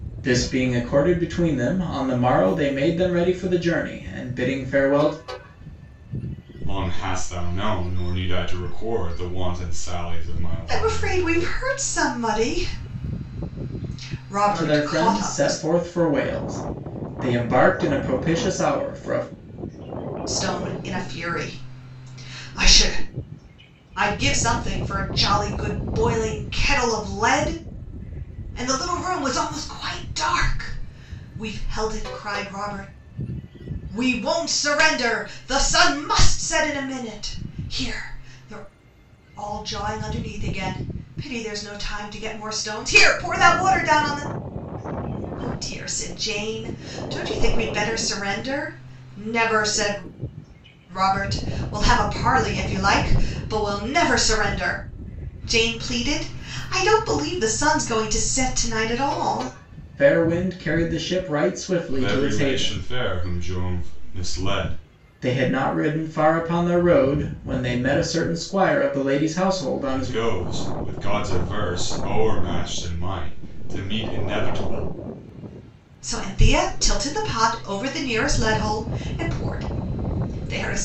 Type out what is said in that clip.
This being accorded between them, on the morrow they made them ready for the journey, and bidding farewell... Long hast thou known, nor need I to record the wanton sallies of my lord. I'm afraid we've hurt somebody. Robert to their friends set forth for Wales. They embarked in a propitious hour for a... Stone in a fury. I'd give something for a jolly good boiling kettle of lead. And the little room was almost quite dark. We've held it, cried Robert. We won't surrender. The sun must set in a minute. Here, they're all jawing underneath again. Pity there's no time to get more stones. Here, pour that water down on the... Oh dear, said Jane. Don't you think we'd better surrender? Never, said Robert. We'll have a parley if you like, but we'll never surrender. Jane pleaded. I don't believe the sun's going to set tonight at all. Fair wind carried the ship right swiftly to its haven. Fair whom Jove misled. They had not ridden far upon their road when they met a certain squire of the lady's household on his goes, with God's adverse, o'ermatched in might, to meet inevitable. So Anthea tilted the pot over the nearest lead hole and poured. There